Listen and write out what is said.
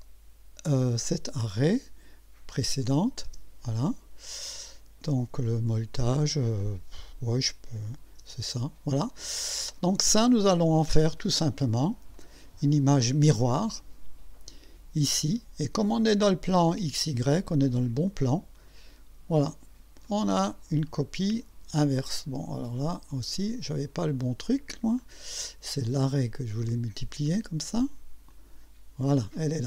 cet arrêt précédente. Voilà. Donc le molletage, ouais, je peux, c'est ça. Voilà. Donc ça, nous allons en faire tout simplement une image miroir ici. Et comme on est dans le plan XY, on est dans le bon plan. Voilà. On a une copie inverse. Bon, alors là aussi, j'avais pas le bon truc. C'est l'arrêt que je voulais multiplier comme ça. Voilà, elle est là.